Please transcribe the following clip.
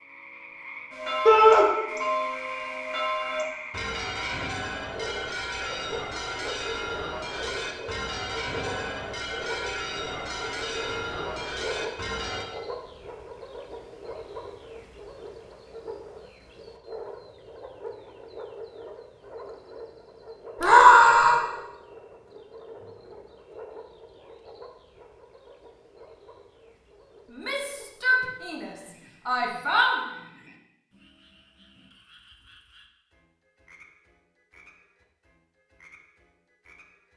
I found you!